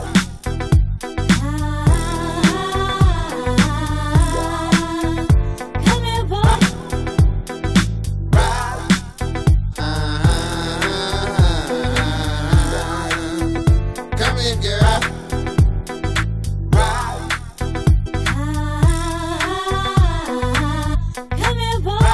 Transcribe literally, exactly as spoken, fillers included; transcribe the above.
(no speech)